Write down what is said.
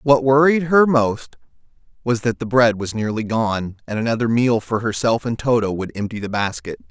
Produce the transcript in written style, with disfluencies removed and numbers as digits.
What worried her most was that the bread was nearly gone, and another meal for herself and Toto would empty the basket.